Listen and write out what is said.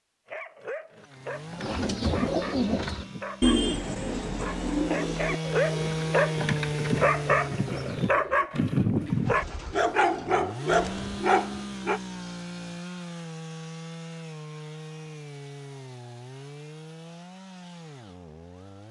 (no speech)